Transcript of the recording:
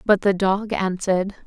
But the dog answered,